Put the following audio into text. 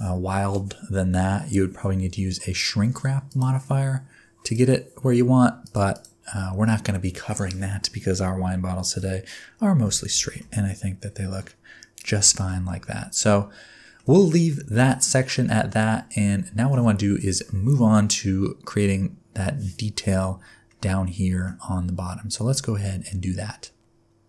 wild than that, you would probably need to use a shrink wrap modifier to get it where you want, but we're not going to be covering that because our wine bottles today are mostly straight, and I think that they look just fine like that. So we'll leave that section at that, and now what I want to do is move on to creating that detail down here on the bottom. So let's go ahead and do that.